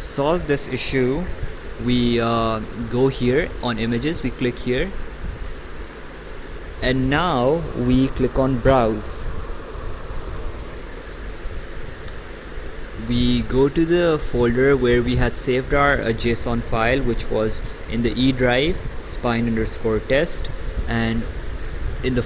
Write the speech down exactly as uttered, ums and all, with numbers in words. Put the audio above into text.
Solve this issue. We uh, go here on images, we click here, and now we click on browse. We go to the folder where we had saved our uh, JSON file, which was in the E drive, spine underscore test, and in the